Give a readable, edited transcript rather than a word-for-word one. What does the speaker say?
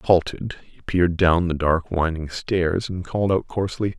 halted. He peered down the dark, winding stairs and called out coarsely,